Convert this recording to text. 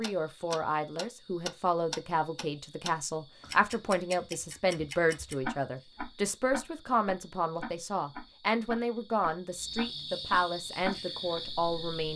3 or 4 idlers who had followed the cavalcade to the castle, after pointing out the suspended birds to each other, dispersed with comments upon what they saw, and when they were gone, the street, the palace, and the court all remained